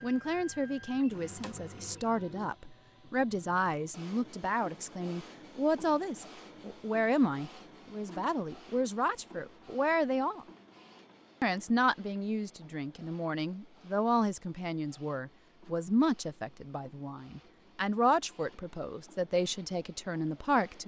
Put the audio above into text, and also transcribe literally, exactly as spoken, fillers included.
When Clarence Hervey came to his senses, he started up, rubbed his eyes, and looked about, exclaiming, "What's all this? Where am I? Where's Batherley? Where's Rochfort? Where are they all?" Clarence, not being used to drink in the morning, though all his companions were, was much affected by the wine, and Rochfort proposed that they should take a turn in the park to